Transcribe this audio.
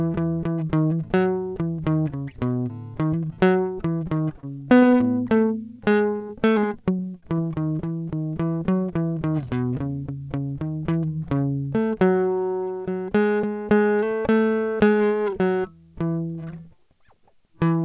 (no speech)